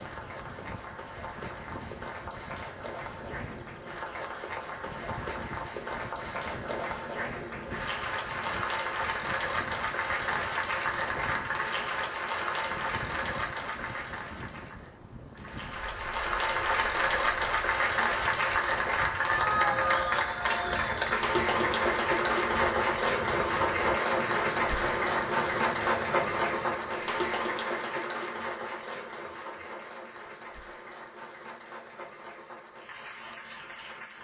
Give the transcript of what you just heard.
(no speech)